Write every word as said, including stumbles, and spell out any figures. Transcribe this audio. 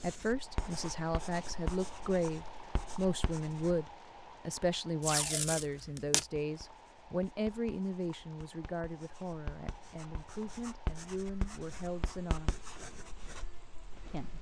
At first, Missus Halifax had looked grave. Most women would, especially wives and mothers in those days, when every innovation was regarded with horror and improvement and ruin were held synonymous. Ken.